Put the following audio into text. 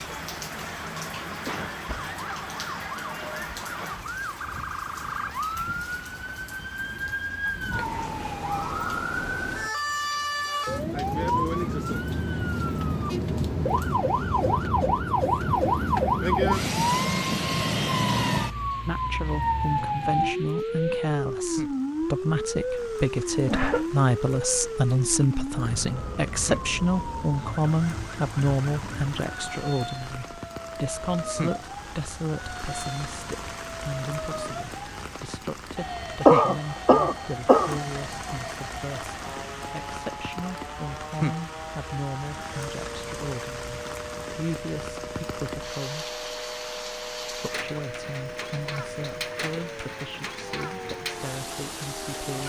Natural, unconventional and careless. Dogmatic, bigoted, libellous and unsympathising. Exceptional, uncommon, abnormal and extraordinary. Disconsolate, desolate, pessimistic and impossible. Destructive, detrimental, deleterious and subversive. Exceptional, uncommon, abnormal and extraordinary. Dubious, equivocal, fluctuating, and uncertain, proficiency, dexterity and superiority.